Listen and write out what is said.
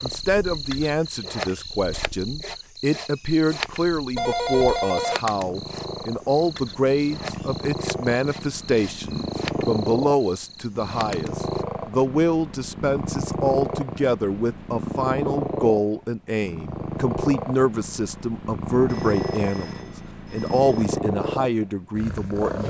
Instead of the answer to this question, it appeared clearly before us how, in all the grades of its manifestations, from the lowest to the highest, the will dispenses altogether with a final goal and aim, complete nervous system of vertebrate animals, and always in a higher degree the more